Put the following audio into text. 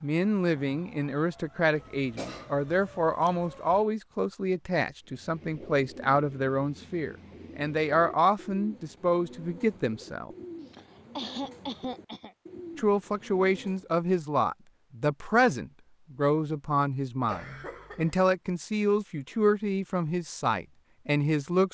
Men living in aristocratic ages are therefore almost always closely attached to something placed out of their own sphere, and they are often disposed to forget themselves. Natural fluctuations of his lot, the present grows upon his mind, until it conceals futurity from his sight, and his looks